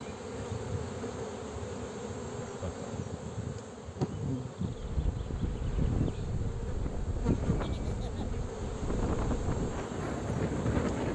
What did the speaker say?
(no speech)